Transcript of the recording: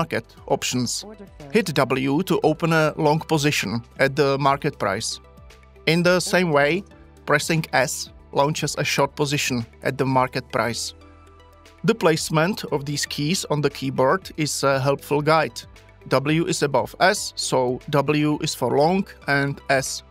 market options. Hit W to open a long position at the market price. In the same way, pressing S launches a short position at the market price. The placement of these keys on the keyboard is a helpful guide. W is above S, so W is for long and S